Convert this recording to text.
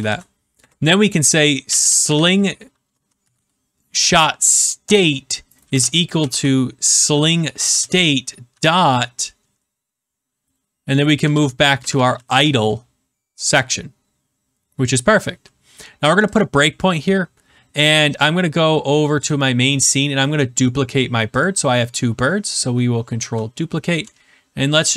that. And then we can say slingshot state is equal to sling state dot, and then we can move back to our idle section, which is perfect. Now we're going to put a breakpoint here, and I'm going to go over to my main scene, and I'm going to duplicate my bird. So I have 2 birds, so we will control duplicate, and let's